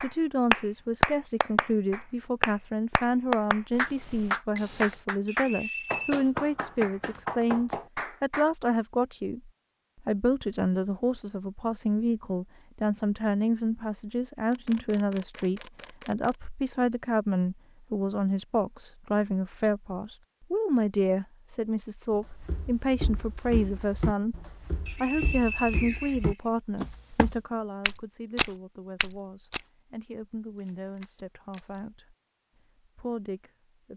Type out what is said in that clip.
The two dances were scarcely concluded before Catherine found her arm gently seized by her faithful Isabella, who in great spirits exclaimed, "At last I have got you!" I bolted under the horses of a passing vehicle, down some turnings and passages, out into another street, and up beside the cabman, who was on his box, driving a fare past. "Well, my dear," said Mrs. Thorpe, impatient for praise of her son, "I hope you have had an agreeable partner." Mr. Carlyle could see little what the weather was, and he opened the window and stepped half out. Poor Dick, the